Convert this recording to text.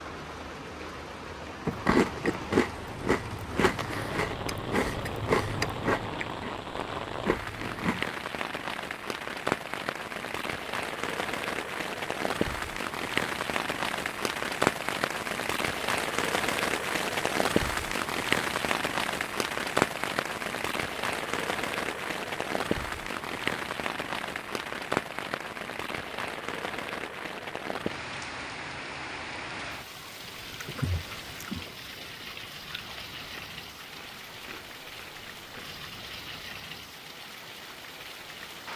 (no speech)